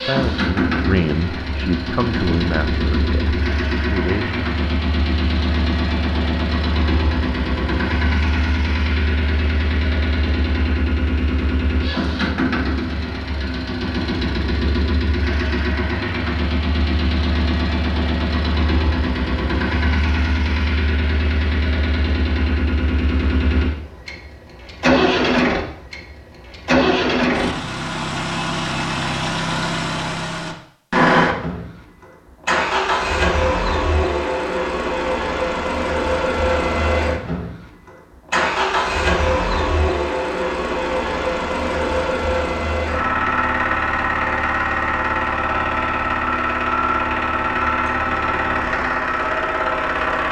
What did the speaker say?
That dream she'd come to him after a bit. 2 days.